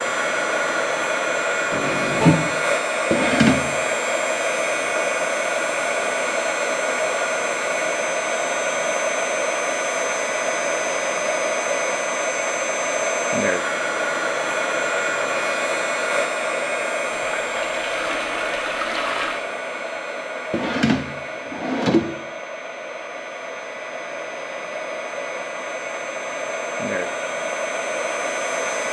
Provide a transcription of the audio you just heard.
Nerd.